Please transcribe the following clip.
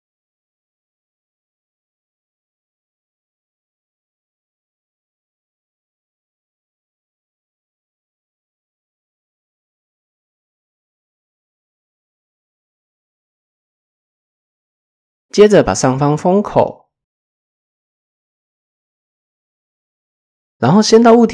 接着把上方封口，然后先到物体